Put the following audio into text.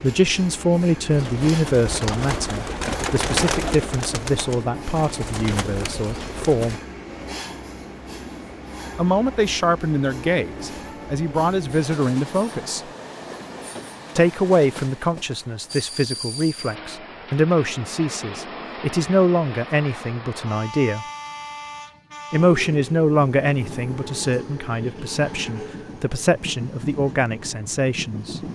Logicians formerly termed the universal matter, the specific difference of this or that part of the universal form. A moment they sharpened in their gaze as he brought his visitor into focus. Take away from the consciousness this physical reflex, and emotion ceases. It is no longer anything but an idea. Emotion is no longer anything but a certain kind of perception, the perception of the organic sensations.